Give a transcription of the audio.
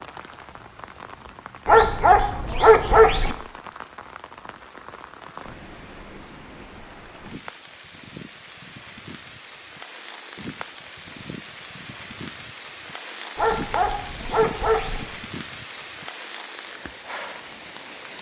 (no speech)